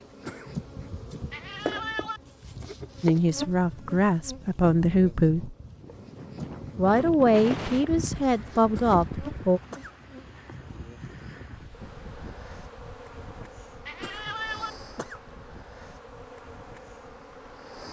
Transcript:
his rough grasp upon the hoop. Right away, Peter's head bobbed off the hook.